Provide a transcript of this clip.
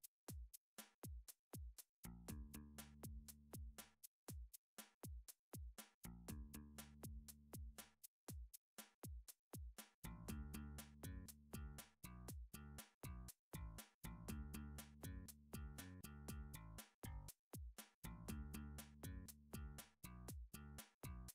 (no speech)